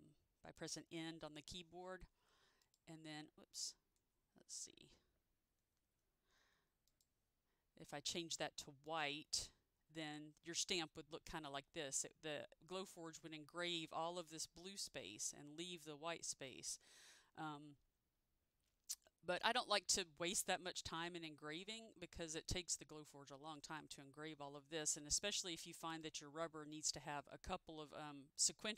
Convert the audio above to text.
by pressing End on the keyboard, and then, let's see. If I change that to white, then your stamp would look kind of like this. The Glowforge would engrave all of this blue space and leave the white space. But I don't like to waste that much time in engraving because it takes the Glowforge a long time to engrave all of this, and especially if you find that your rubber needs to have a couple of sequential